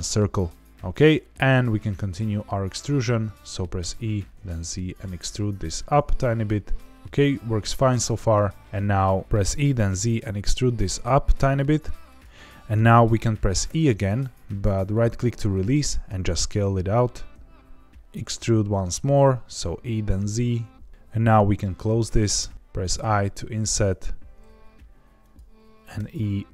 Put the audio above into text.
circle. Okay, and we can continue our extrusion. So press E, then Z, and extrude this up a tiny bit. Okay, works fine so far. And now press E, then Z, and extrude this up a tiny bit. And now we can press E again, but right click to release and just scale it out. Extrude once more, so E, then Z. And now we can close this. Press I to inset and E